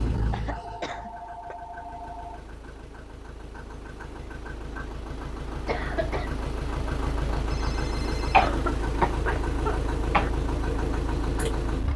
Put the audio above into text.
(no speech)